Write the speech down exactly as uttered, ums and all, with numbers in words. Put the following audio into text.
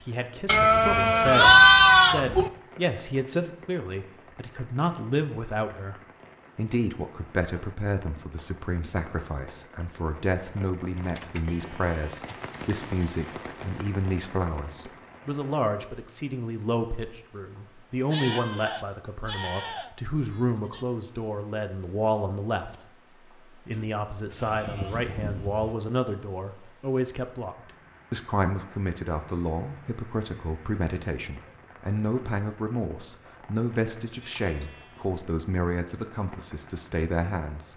He had kissed her foot and said, said, yes, he had said it clearly, that he could not live without her. Indeed, what could better prepare them for the supreme sacrifice, and for a death nobly met than these prayers, this music, and even these flowers? It was a large but exceedingly low-pitched room, the only one let by the Kapernaumov, to whose room a closed door led in the wall on the left. In the opposite side, on the right-hand wall, was another door, always kept locked. This crime was committed after long, hypocritical premeditation, and no pang of remorse, no vestige of shame, caused those myriads of accomplices to stay their hands.